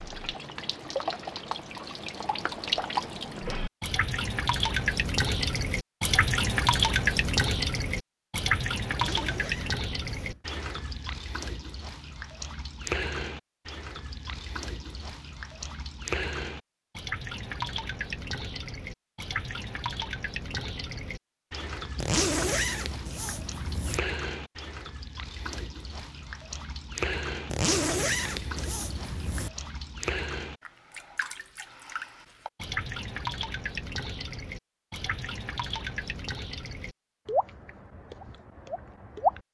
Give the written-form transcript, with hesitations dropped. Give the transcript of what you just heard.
(no speech)